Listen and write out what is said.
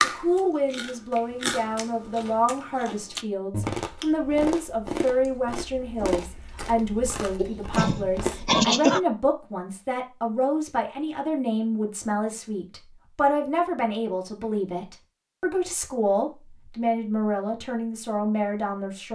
The cool wind was blowing down over the long harvest fields from the rims of furry western hills and whistling through the poplars. I read in a book once that a rose by any other name would smell as sweet, but I've never been able to believe it. "Ever go to school?" demanded Marilla, turning the sorrel mare down the shore.